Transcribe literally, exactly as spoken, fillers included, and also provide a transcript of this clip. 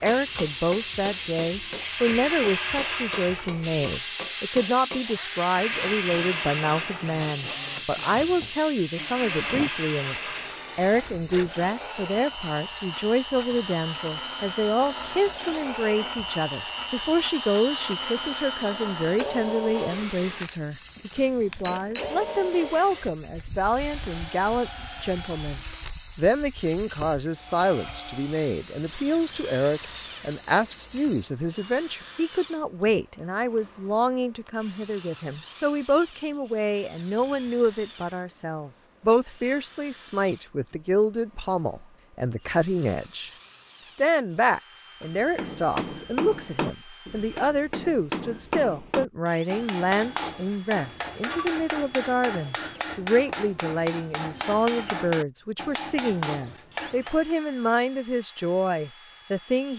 Eric could boast that day, for never was such rejoicing made. It could not be described or related by mouth of man, but I will tell you the sum of it briefly in it. Eric and Grisette, for their part, rejoice over the damsel, as they all kiss and embrace each other. Before she goes she kisses her cousin very tenderly and embraces her. The king replies, "Let them be welcome as valiant and gallant gentlemen." Then the king causes silence to be made, and appeals to Eric and asks news of his adventure. He could not wait, and I was longing to come hither with him. So we both came away, and no one knew of it but ourselves. Both fiercely smite with the gilded pommel and the cutting edge. "Stand back!" And Eric stops and looks at him, and the other too stood still. Went riding, lance in rest, into the middle of the garden, greatly delighting in the song of the birds which were singing there. They put him in mind of his joy, the thing